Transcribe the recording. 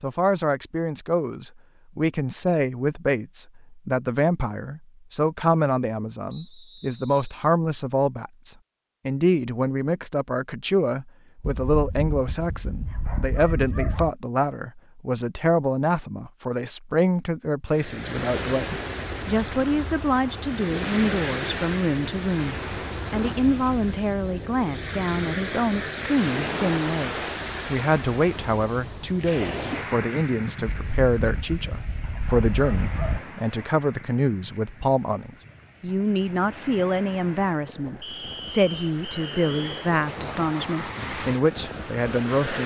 So far as our experience goes, we can say with Bates that the vampire, so common on the Amazon, is the most harmless of all bats. Indeed, when we mixed up our Quechua with a little Anglo-Saxon, they evidently thought the latter was a terrible anathema, for they sprang to their places without delay. Just what he is obliged to do indoors from room to room, and he involuntarily glanced down at his own extreme thin legs. We had to wait, however, 2 days for the Indians to prepare their chicha for the journey and to cover the canoes with palm awnings. You need not feel any embarrassment, said he to Billy's vast astonishment, in which they had been roasting